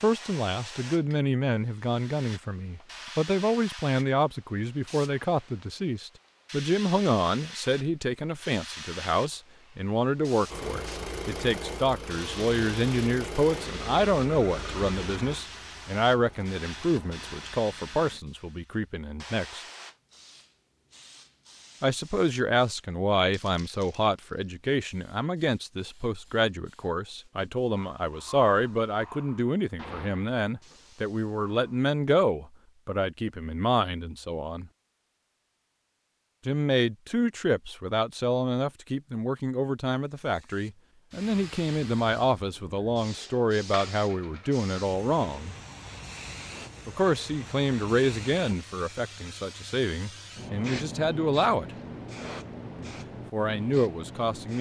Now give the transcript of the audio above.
First and last, a good many men have gone gunning for me, but they've always planned the obsequies before they caught the deceased. But Jim hung on, said he'd taken a fancy to the house, and wanted to work for it. It takes doctors, lawyers, engineers, poets, and I don't know what to run the business, and I reckon that improvements which call for Parsons will be creeping in next. I suppose you're asking why, if I'm so hot for education, I'm against this postgraduate course. I told him I was sorry, but I couldn't do anything for him then, that we were letting men go, but I'd keep him in mind, and so on. Jim made 2 trips without selling enough to keep them working overtime at the factory, and then he came into my office with a long story about how we were doing it all wrong. Of course, he claimed a raise again for effecting such a saving, and we just had to allow it. For I knew it was costing me